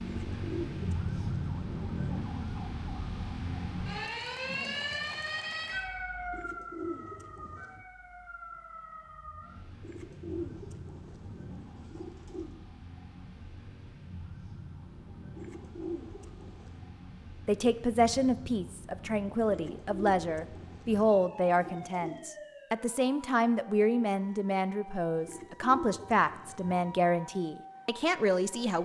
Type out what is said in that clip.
They take possession of peace, of tranquility, of leisure. Behold, they are content. At the same time that weary men demand repose, accomplished facts demand guarantee. I can't really see how